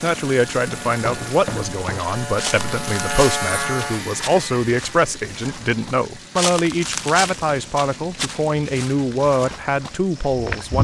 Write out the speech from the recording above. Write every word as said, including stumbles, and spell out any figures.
Naturally, I tried to find out what was going on, but evidently the postmaster, who was also the express agent, didn't know. Similarly, each gravitized particle, to coin a new word, had two poles, one